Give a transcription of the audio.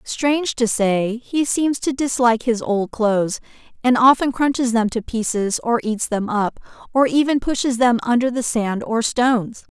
Strange to say, he seems to dislike his old clothes and often crunches them to pieces or eats them up, or even pushes them under the sand or stones.